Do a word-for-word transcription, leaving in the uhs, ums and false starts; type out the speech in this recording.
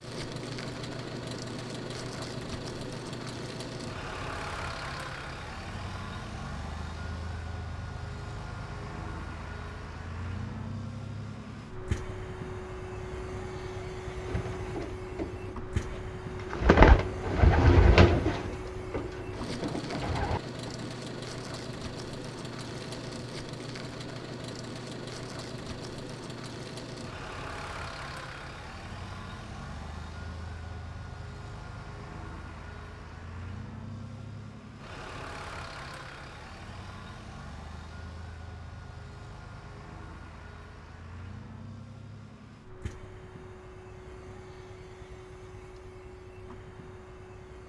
(no speech)